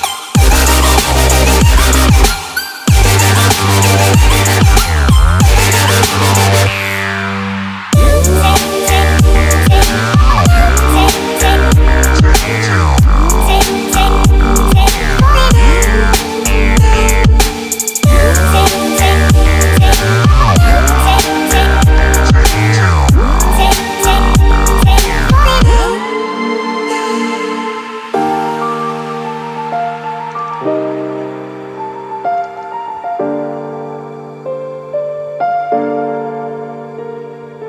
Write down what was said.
(no speech)